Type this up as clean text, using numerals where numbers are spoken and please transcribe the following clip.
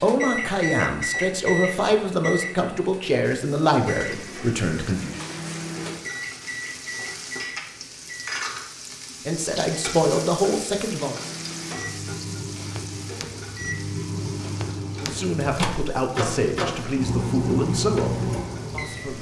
Omar Khayyam stretched over 5 of the most comfortable chairs in the library, returned Confucius, and said I'd spoiled the whole second volume. Soon have to put out the sage to please the fool and so on.